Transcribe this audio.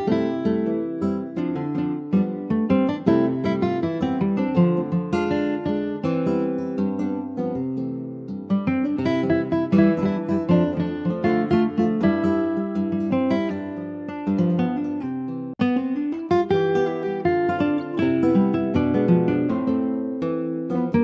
(no speech)